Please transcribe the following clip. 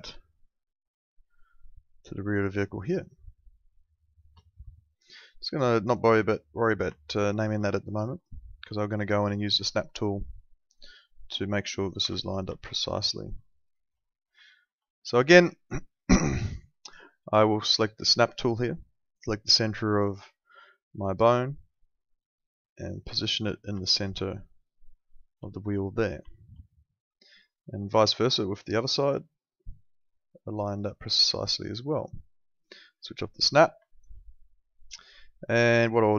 to the rear of the vehicle here. Just going to not worry about naming that at the moment, because I'm going to go in and use the snap tool to make sure this is lined up precisely. So again, I will select the snap tool here, select the center of my bone, and position it in the center of the wheel there. And vice versa with the other side, align that precisely as well. Switch off the snap, and what I'll